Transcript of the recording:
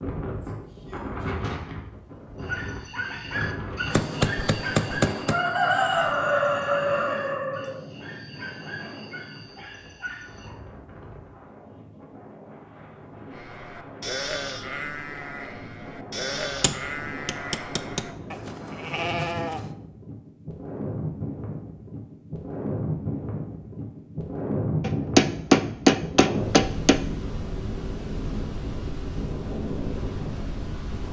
It's huge.